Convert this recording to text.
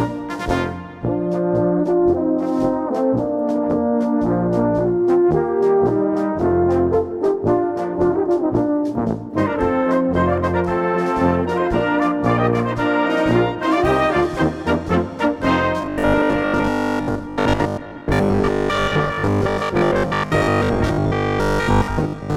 (no speech)